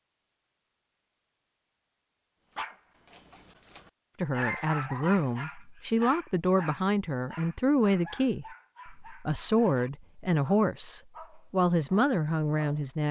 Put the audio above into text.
her out of the room, she locked the door behind her and threw away the key, a sword, and a horse, while his mother hung round his neck